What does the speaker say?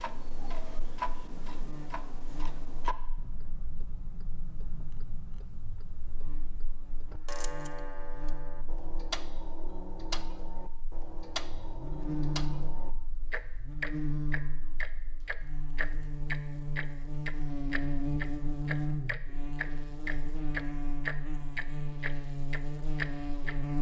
(no speech)